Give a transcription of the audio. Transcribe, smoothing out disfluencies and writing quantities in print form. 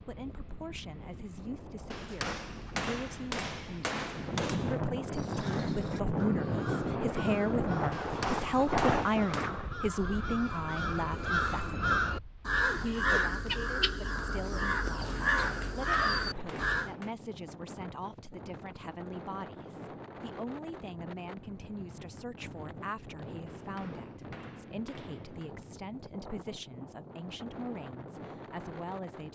but in proportion as his youth disappeared, gaiety was kindled. He replaced his teeth with buffooneries, his hair with mirth, his health with irony, his weeping eye laughed incessantly. He was dilapidated, but still in flower. Let it be supposed that messages were sent off to the different heavenly bodies. The only thing a man continues to search for after he has found it indicate the extent and positions of ancient moraines, as well as they